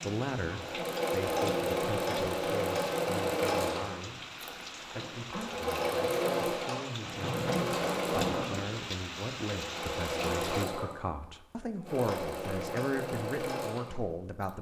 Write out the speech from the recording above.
The latter, faithful to the principle of grace and the federal line, has continued showing his knowledge by declaring in what length the best way is cocotte. Nothing horrible that has ever been written or told about the